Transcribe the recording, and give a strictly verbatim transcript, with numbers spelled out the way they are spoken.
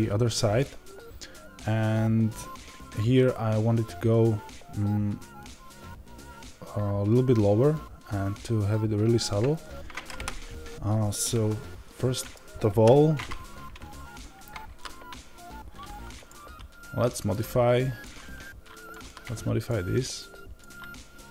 the other side. And here I wanted to go um, a little bit lower and to have it really subtle. Uh, so first of all, let's modify let's modify this.